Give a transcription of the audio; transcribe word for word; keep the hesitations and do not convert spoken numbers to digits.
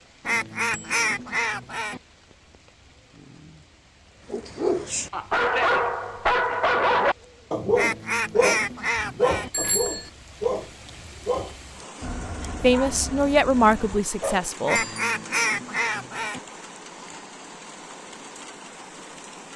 Famous, nor yet remarkably successful.